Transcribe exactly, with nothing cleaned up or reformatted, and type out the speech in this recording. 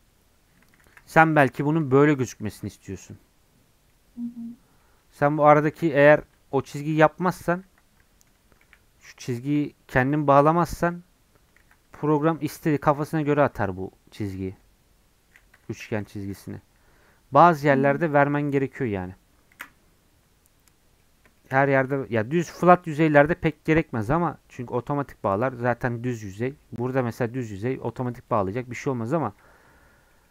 Sen belki bunun böyle gözükmesini istiyorsun. Hı hı. Sen bu aradaki eğer o çizgiyi yapmazsan, şu çizgiyi kendin bağlamazsan program istediği kafasına göre atar bu çizgiyi. Üçgen çizgisini. Bazı yerlerde vermen gerekiyor yani. Her yerde ya düz flat yüzeylerde pek gerekmez ama çünkü otomatik bağlar zaten düz yüzey. Burada mesela düz yüzey otomatik bağlayacak bir şey olmaz ama